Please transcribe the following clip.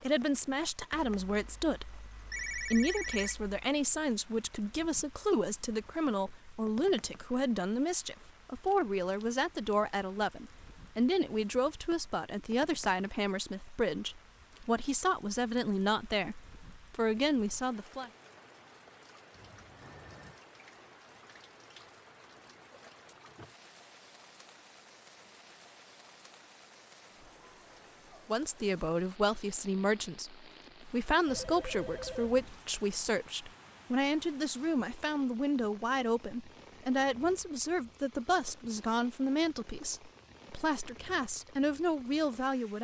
It had been smashed to atoms where it stood. In neither case were there any signs which could give us a clue as to the criminal or lunatic who had done the mischief. A four-wheeler was at the door at 11, and in it we drove to a spot at the other side of Hammersmith Bridge. What he sought was evidently not there, for again we saw the flash. Once the abode of wealthy city merchants, we found the sculpture works for which we searched. When I entered this room I found the window wide open, and I at once observed that the bust was gone from the mantelpiece, a plaster cast and of no real value whatever.